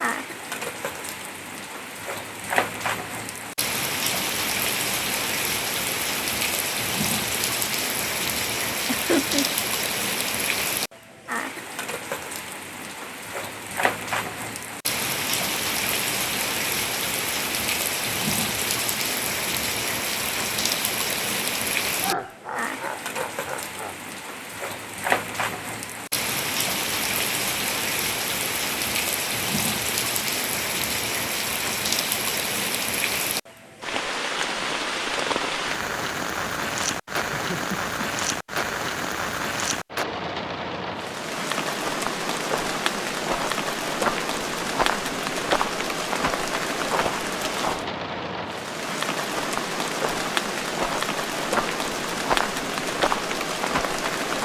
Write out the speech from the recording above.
(no speech)